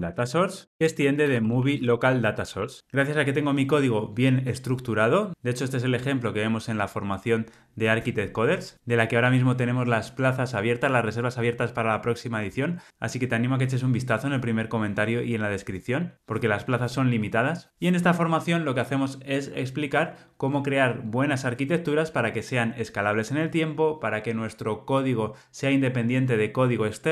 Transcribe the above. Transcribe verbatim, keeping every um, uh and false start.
Data Source, que extiende de Movie Local Data Source. Gracias a que tengo mi código bien estructurado, de hecho este es el ejemplo que vemos en la formación de Architect Coders, de la que ahora mismo tenemos las plazas abiertas, las reservas abiertas para la próxima edición, así que te animo a que eches un vistazo en el primer comentario y en la descripción, porque las plazas son limitadas. Y en esta formación lo que hacemos es explicar cómo crear buenas arquitecturas para que sean escalables en el tiempo, para que nuestro código sea independiente de código externo,